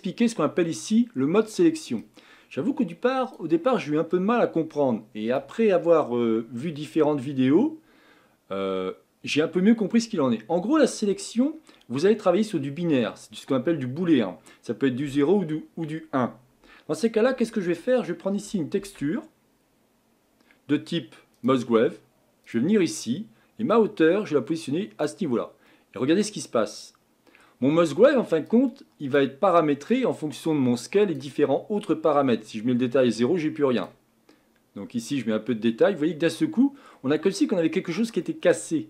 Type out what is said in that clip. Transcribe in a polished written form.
expliquer ce qu'on appelle ici le mode sélection. J'avoue qu'au départ, j'ai eu un peu de mal à comprendre. Et après avoir vu différentes vidéos, j'ai un peu mieux compris ce qu'il en est. En gros, la sélection, vous allez travailler sur du binaire, c'est ce qu'on appelle du booléen. Ça peut être du 0 ou du 1. Dans ces cas-là, qu'est-ce que je vais faire? Je vais prendre ici une texture de type Musgrave. Je vais venir ici, et ma hauteur, je vais la positionner à ce niveau-là. Et regardez ce qui se passe. Mon Musgrave, en fin de compte, il va être paramétré en fonction de mon scale et différents autres paramètres. Si je mets le détail à 0, j'ai plus rien. Donc ici, je mets un peu de détail. Vous voyez que d'un seul coup, on a comme si on avait quelque chose qui était cassé.